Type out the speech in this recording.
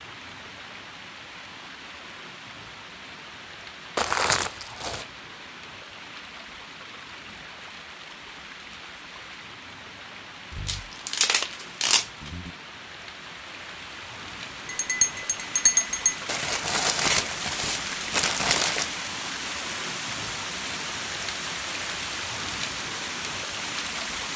(no speech)